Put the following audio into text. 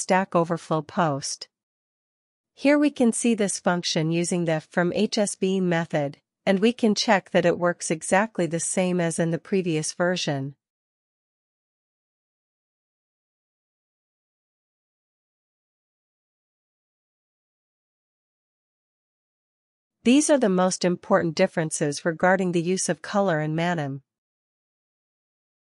Stack Overflow post. Here we can see this function using the from HSB method, and we can check that it works exactly the same as in the previous version. These are the most important differences regarding the use of color in Manim.